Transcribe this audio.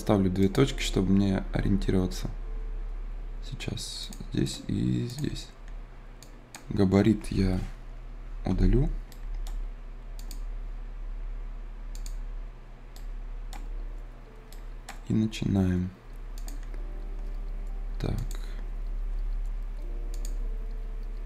Ставлю 2 точки, чтобы мне ориентироваться. Сейчас здесь и здесь. Габарит я удалю. И начинаем. Так.